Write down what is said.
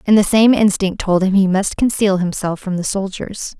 and the same instinct told him he must conceal himself from the soldiers.